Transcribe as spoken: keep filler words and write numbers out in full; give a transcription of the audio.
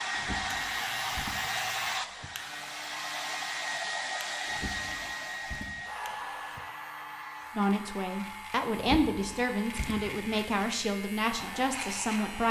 On its way. That would end the disturbance, and it would make our shield of national justice somewhat brighter.